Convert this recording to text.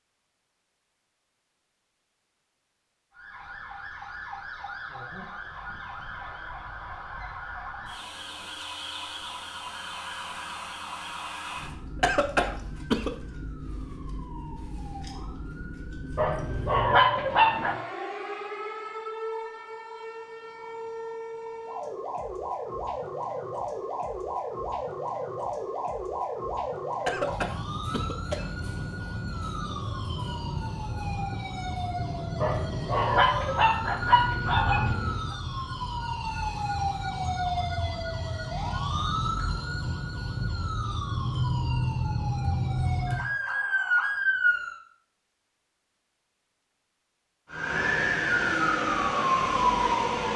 (no speech)